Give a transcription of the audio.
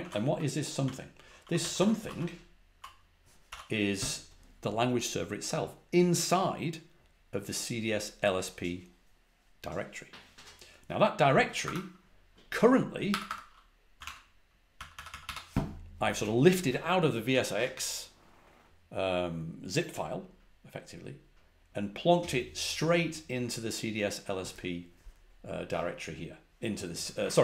And what is this something? This something is the language server itself inside of the CDS LSP directory. Now that directory, currently, I've sort of lifted out of the VSIX zip file, effectively, and plonked it straight into the CDS LSP directory here, into this,